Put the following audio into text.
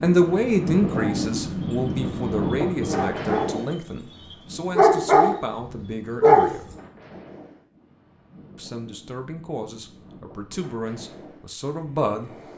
And the way it increases will be for the radius vector to lengthen, so as to sweep out a bigger area. Some disturbing causes, a protuberance, a sort of bud,